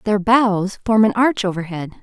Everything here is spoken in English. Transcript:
Their boughs form an arch overhead.